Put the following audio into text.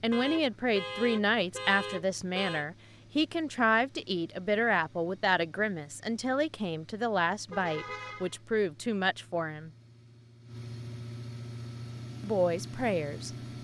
And when he had prayed 3 nights after this manner, he contrived to eat a bitter apple without a grimace until he came to the last bite, which proved too much for him. Boys' prayers.